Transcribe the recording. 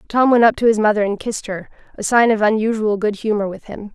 Tom went up to his mother and kissed her, a sign of unusual good humor with him.